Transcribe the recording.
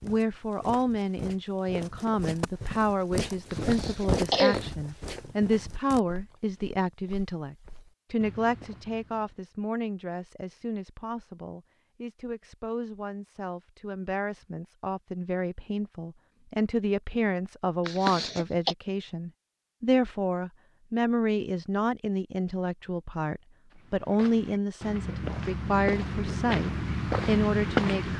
Wherefore all men enjoy in common the power which is the principle of this action, and this power is the active intellect. To neglect to take off this morning dress as soon as possible is to expose oneself to embarrassments often very painful, and to the appearance of a want of education. Therefore, memory is not in the intellectual part, but only in the sensitive, required for sight, in order to make